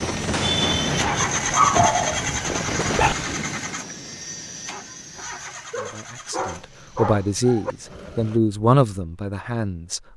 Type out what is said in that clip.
Or by accident, or by disease, then lose one of them by the hands